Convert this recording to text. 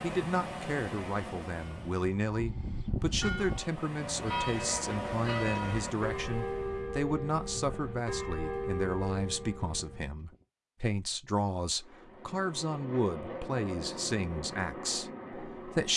He did not care to rifle them willy-nilly, but should their temperaments or tastes incline them in his direction, they would not suffer vastly in their lives because of him. Paints, draws, carves on wood, plays, sings, acts. That